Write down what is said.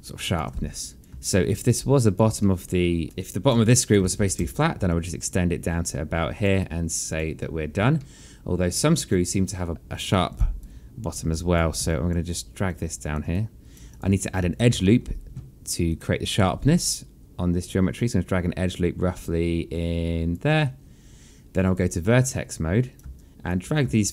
sort of sharpness. So if this was the bottom of if the bottom of this screw was supposed to be flat, then I would just extend it down to about here and say that we're done. Although some screws seem to have a sharp bottom as well. So I'm going to just drag this down here. I need to add an edge loop to create the sharpness on this geometry. So I'm going to drag an edge loop roughly in there. Then I'll go to vertex mode and drag these